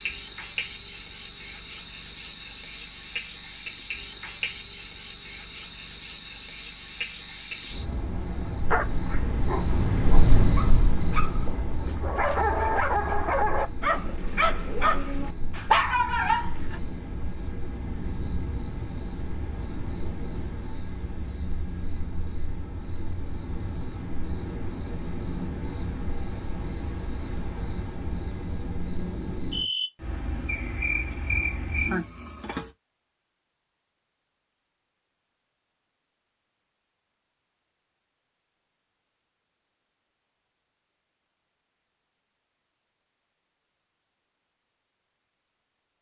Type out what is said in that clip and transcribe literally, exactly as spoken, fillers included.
(no speech)